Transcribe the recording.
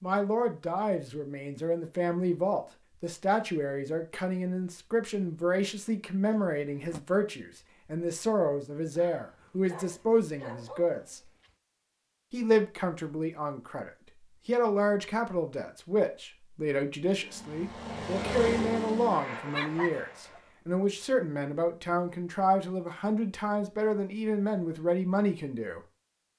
My Lord Dives' remains are in the family vault. The statuaries are cutting an inscription voraciously commemorating his virtues and the sorrows of his heir, who is disposing of his goods. He lived comfortably on credit. He had a large capital of debts which, laid out judiciously, will carry a man along for many years, and in which certain men about town contrive to live 100 times better than even men with ready money can do.